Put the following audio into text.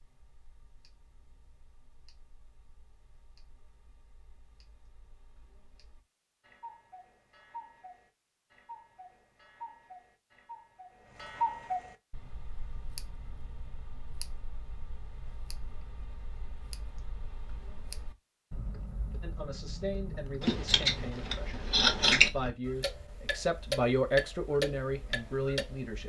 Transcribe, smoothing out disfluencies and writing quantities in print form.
On a sustained and relentless campaign of pressure. In 5 years, except by your extraordinary and brilliant leadership.